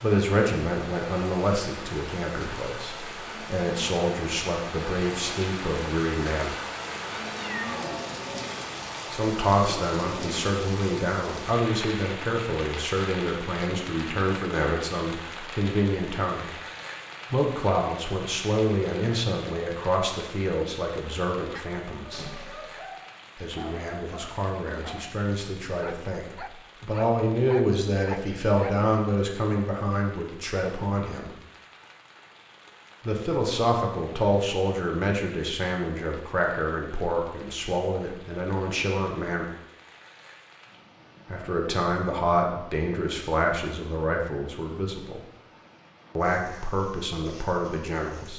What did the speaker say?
But his regiment went unmolested to a camping place, and its soldiers slept the brave sleep of weary men. Some tossed them unconcernedly down, others hid them carefully, asserting their plans to return for them at some convenient time. Smoke clouds went slowly and insolently across the fields like observant phantoms. As he ran with his comrades, he strenuously tried to think. But all he knew was that if he fell down, those coming behind would tread upon him. The philosophical tall soldier measured his sandwich of cracker and pork and swallowed it in a nonchalant manner. After a time, the hot, dangerous flashes of the rifles were visible. Black purpose on the part of the generals.